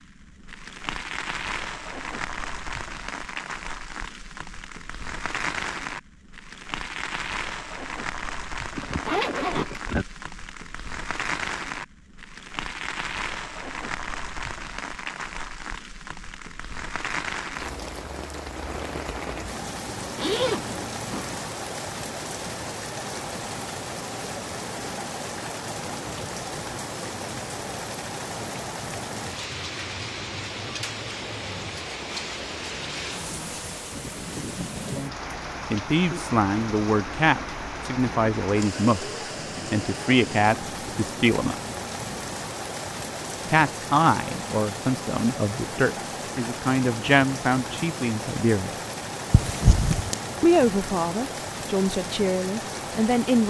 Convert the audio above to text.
In thieves' slang, the word cat signifies a lady's muff, and to free a cat is to steal a muff. Cat's eye, or sunstone of the dirt, is a kind of gem found chiefly in Siberia. "Me over, father," John said cheerily, and then inwardly